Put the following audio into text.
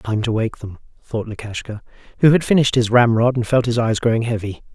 "Time to wake them," thought Lukashka, who had finished his ramrod and felt his eyes growing heavy.